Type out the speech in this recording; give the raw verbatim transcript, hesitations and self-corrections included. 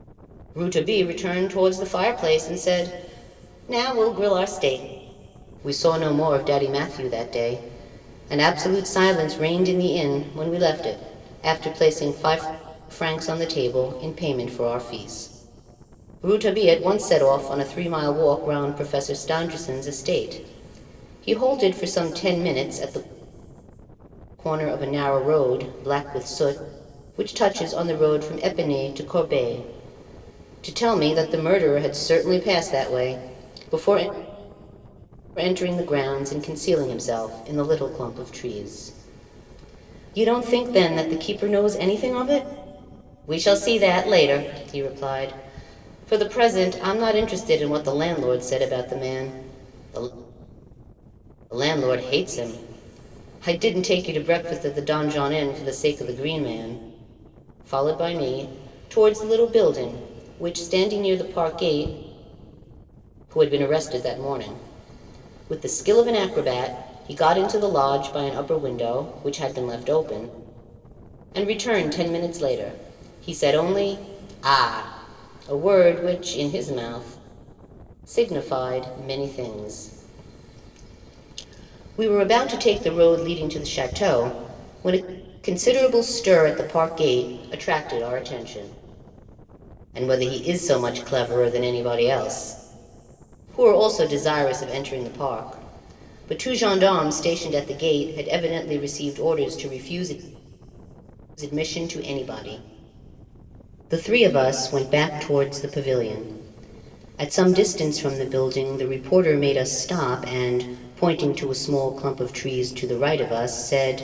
Rouletabille returned towards the fireplace and said: "Now we'll grill our steak." We saw no more of Daddy Mathieu that day, and absolute silence reigned in the inn when we left it, after placing five francs on the table in payment for our feast. Rouletabille at once set off on a three-mile walk round Professor Stangerson's estate. He halted for some ten minutes at the corner of a narrow road, black with soot, which touches on the road from Epinay to Corbeil, to tell me that the murderer had certainly passed that way before entering the grounds and concealing himself in the little clump of trees. "You don't think, then, that the keeper knows anything of it?" "We shall see that later," he replied. "For the present, I'm not interested in what the landlord said about the man. The, the landlord hates him. I didn't take you to breakfast at the Donjon Inn for the sake of the Green Man." Followed by me, towards the little building, which, standing near the park gate, who had been arrested that morning. With the skill of an acrobat, he got into the lodge by an upper window, which had been left open, and returned ten minutes later. He said only, "Ah," a word which, in his mouth, signified many things. We were about to take the road leading to the chateau, when a considerable stir at the park gate attracted our attention. And whether he is so much cleverer than anybody else, who were also desirous of entering the park, but two gendarmes stationed at the gate had evidently received orders to refuse admission to anybody. The three of us went back towards the pavilion. At some distance from the building, the reporter made us stop and, pointing to a small clump of trees to the right of us, said,